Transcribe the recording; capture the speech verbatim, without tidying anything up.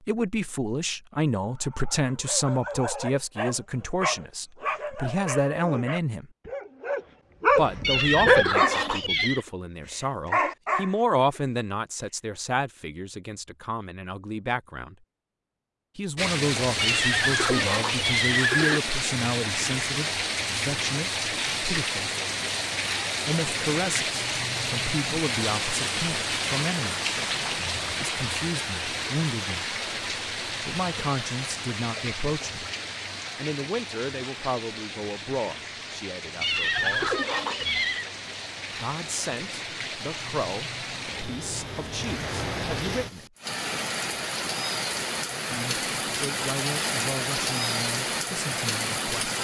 It would be foolish, I know, to pretend to sum up Dostoevsky as a contortionist, but he has that element in him. But, though he often makes his people beautiful in their sorrow, he more often than not sets their sad figures against a common and ugly background. He is one of those authors whose books we love because they reveal a personality sensitive, affectionate, pitiful, almost caresses, from people of the opposite kind, from enemies. This confused me, wounded me. But my conscience did not reproach me. And in the winter they will probably go abroad, she added after a pause. God sent the crow a piece of cheese. Have you written it? And the giant of our Russian land listened to my request.